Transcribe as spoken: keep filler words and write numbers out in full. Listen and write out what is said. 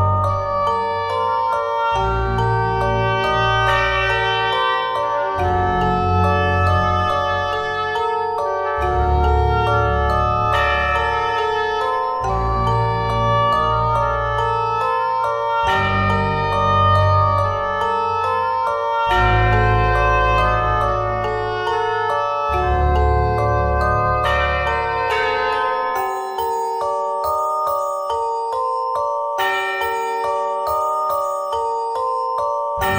(no speech)